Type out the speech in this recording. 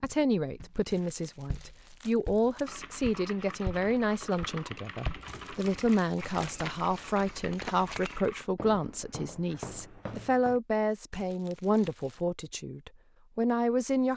At any rate, put in Mrs. White, you all have succeeded in getting a very nice luncheon together. The little man cast a half-frightened, half-reproachful glance at his niece. The fellow bears pain with wonderful fortitude. When I was in your